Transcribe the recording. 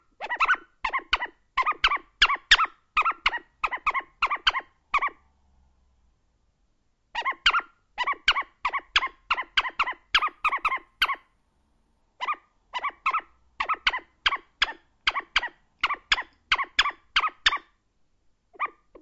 (no speech)